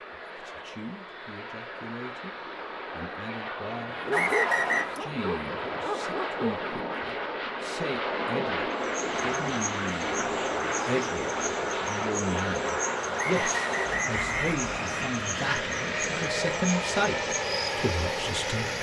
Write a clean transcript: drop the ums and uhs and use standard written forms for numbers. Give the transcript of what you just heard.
Attitude ejaculated and added by Jane, sit me quickly. Say, Edward, give me money. Edward, I will marry. Yes, I suppose you find that a second sight, Your Majesty.